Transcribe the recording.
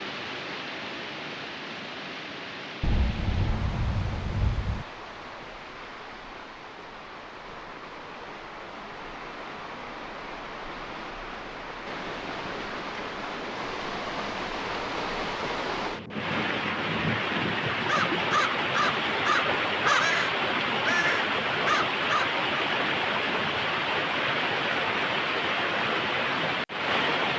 (no speech)